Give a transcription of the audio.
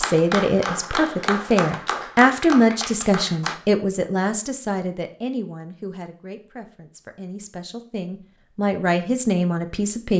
say that it is perfectly fair. After much discussion, it was at last decided that any one who had a great preference for any special thing might write his name on a piece of paper